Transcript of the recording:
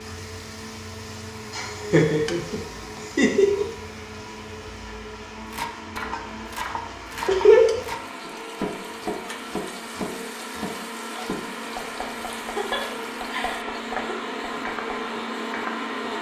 (no speech)